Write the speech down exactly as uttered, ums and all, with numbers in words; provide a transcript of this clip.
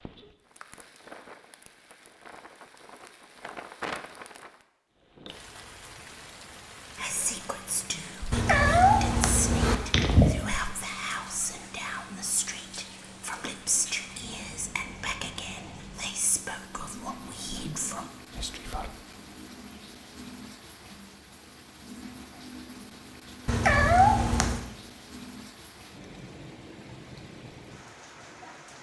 As sequence two, and sneaked throughout the house and down the street, from lips to ears and back again, they spoke of what we hid from Mystery Phone.